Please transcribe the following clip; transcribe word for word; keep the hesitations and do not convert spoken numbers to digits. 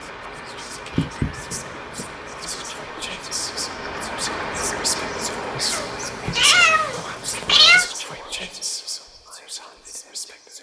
(no speech)